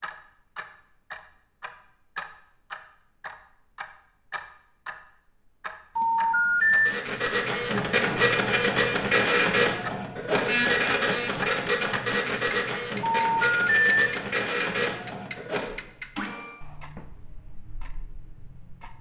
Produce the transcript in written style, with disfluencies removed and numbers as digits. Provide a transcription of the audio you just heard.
(no speech)